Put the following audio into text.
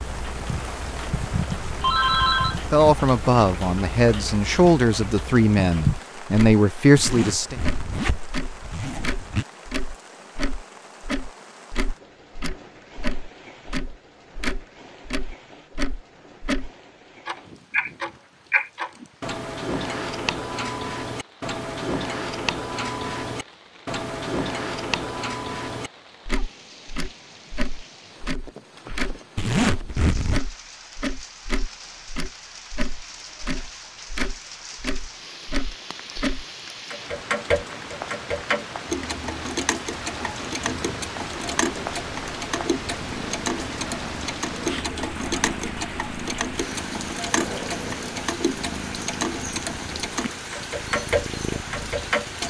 fell from above on the heads and shoulders of the 3 men, and they were fiercely distinct.